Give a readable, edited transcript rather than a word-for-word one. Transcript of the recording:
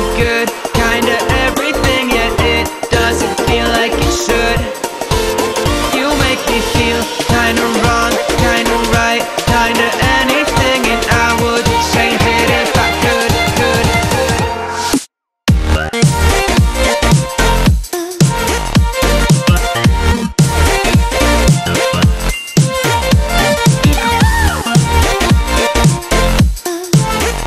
good, kinda everything, yet it doesn't feel like it should. You make me feel kinda wrong, kinda right, kinda anything, and I would change it if I could.